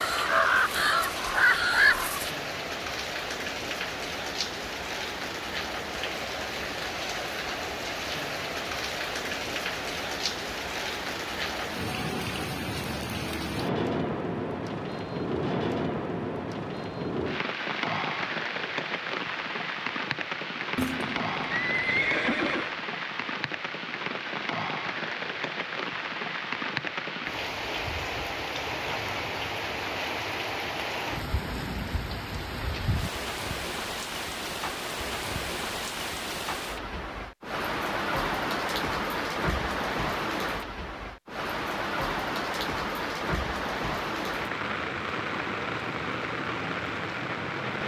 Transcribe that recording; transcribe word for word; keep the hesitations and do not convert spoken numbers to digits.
(no speech)